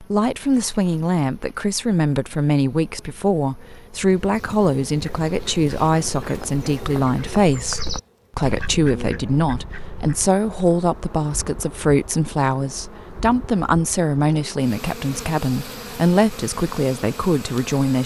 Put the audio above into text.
Light from the swinging lamp that Chris remembered from many weeks before threw black hollows into Claggett Chew's eye sockets and deeply lined face. Claggett Chew if they did not, and so hauled up the baskets of fruits and flowers, dumped them unceremoniously in the captain's cabin, and left as quickly as they could to rejoin their